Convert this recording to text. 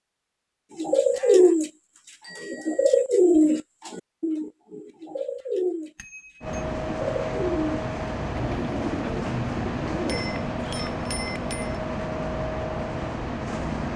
(no speech)